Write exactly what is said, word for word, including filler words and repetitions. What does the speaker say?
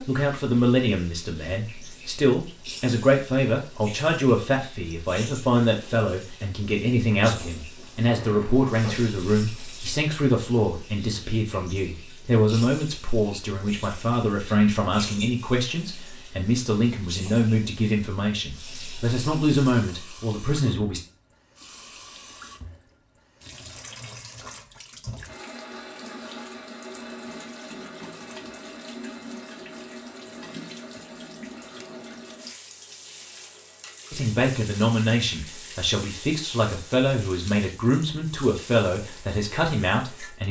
Look out for the Millennium, Mister Man. Still, as a great favour, I'll charge you a fat fee if I ever find that fellow and can get anything out of him." And as the report rang through the room, he sank through the floor and disappeared from view. There was a moment's pause during which my father refrained from asking any questions, and Mister Lincoln was in no mood to give information. "Let us not lose a moment, or the prisoners will be..." Getting Baker the nomination, I shall be fixed like a fellow who has made a groomsman to a fellow that has cut him out, and